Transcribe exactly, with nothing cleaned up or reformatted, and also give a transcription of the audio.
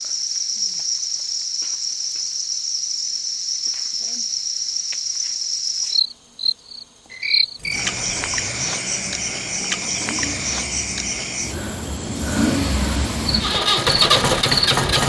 (no speech)